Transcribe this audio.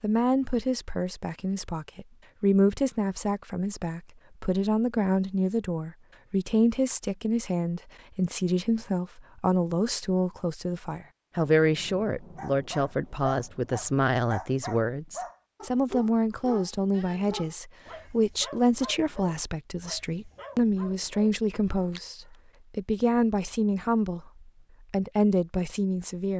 The man put his purse back in his pocket, removed his knapsack from his back, put it on the ground near the door, retained his stick in his hand, and seated himself on a low stool close to the fire. How very short! Lord Chelford paused with a smile at these words. Some of them were enclosed only by hedges, which lends a cheerful aspect to the street. The enemy was strangely composed. It began by seeming humble, and ended by seeming severe.